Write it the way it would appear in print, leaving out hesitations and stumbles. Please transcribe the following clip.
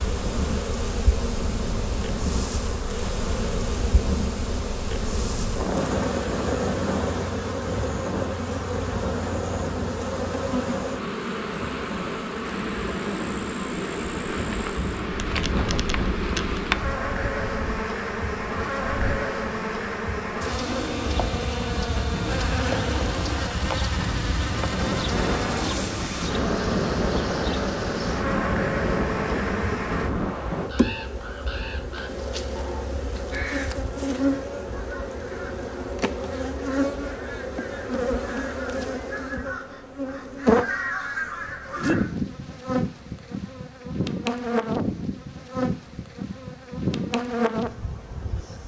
(no speech)